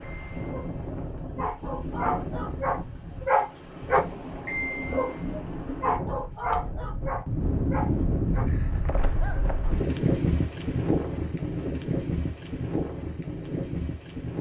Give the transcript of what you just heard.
(no speech)